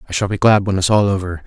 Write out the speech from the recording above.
I shall be glad when it's all over.